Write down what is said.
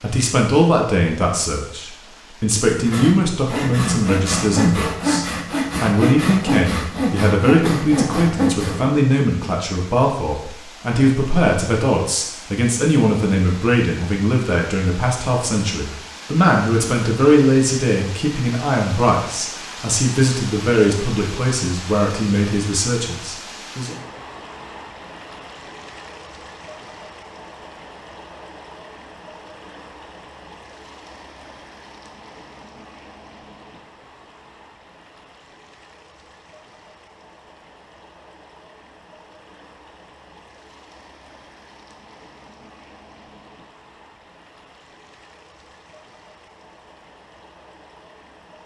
And he spent all that day in that search, inspecting numerous documents and registers and books. And when evening came, he had a very complete acquaintance with the family nomenclature of Barthorpe, and he was prepared to bet odds against anyone of the name of Braden having lived there during the past half-century. The man who had spent a very lazy day keeping an eye on Bryce, as he visited the various public places where he made his researches.